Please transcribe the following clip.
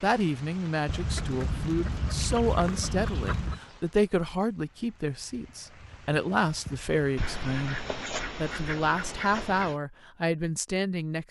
That evening, the magic stool flew so unsteadily that they could hardly keep their seats, and at last the fairy explained that for the last half hour I had been standing next